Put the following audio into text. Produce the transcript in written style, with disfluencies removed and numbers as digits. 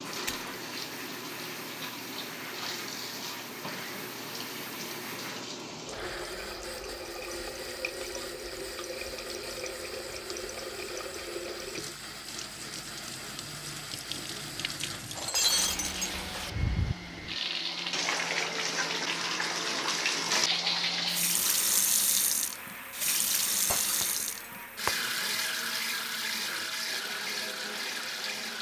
(no speech)